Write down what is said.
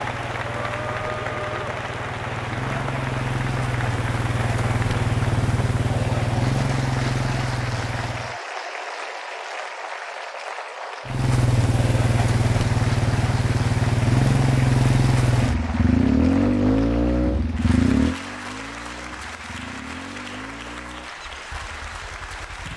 (no speech)